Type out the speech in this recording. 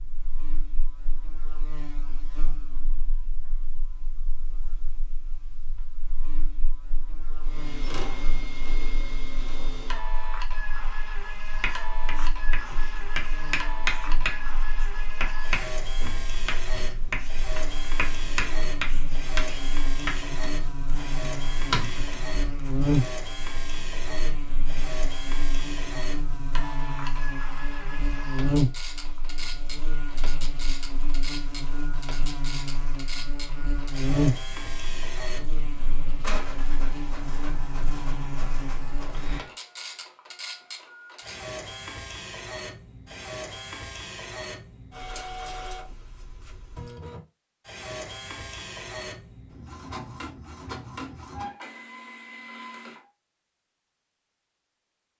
(no speech)